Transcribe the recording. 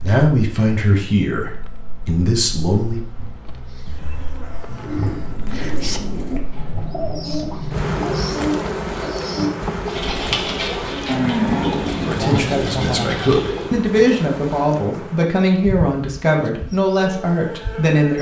Now we find her here, in this lonely... Attention as best I could. The division of the baubles, becoming Huron discovered no less art than in their